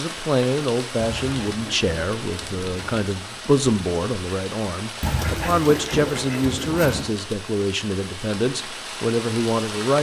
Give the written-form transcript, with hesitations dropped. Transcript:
A plain, old-fashioned wooden chair with a kind of bosom board on the right arm, upon which Jefferson used to rest his Declaration of Independence whenever he wanted to write